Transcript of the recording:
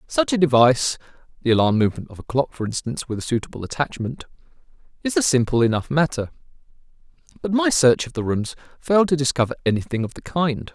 Such a device, the alarm movement of a clock for instance with a suitable attachment, is a simple enough matter. But my search of the rooms failed to discover anything of the kind.